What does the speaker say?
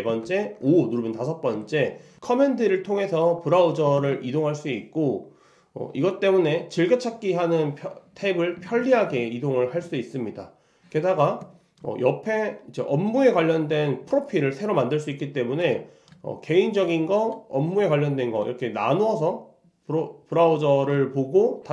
4번째, O 누르면 5번째, 커맨드를 통해서 브라우저를 이동할 수 있고 이것 때문에 즐겨찾기 하는 탭을 편리하게 이동을 할 수 있습니다. 게다가 옆에 이제 업무에 관련된 프로필을 새로 만들 수 있기 때문에 개인적인 거, 업무에 관련된 거 이렇게 나누어서 브라우저를 보고